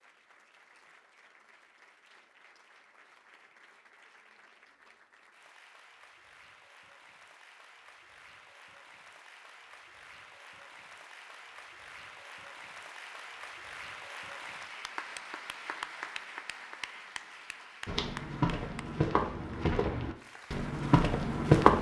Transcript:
(no speech)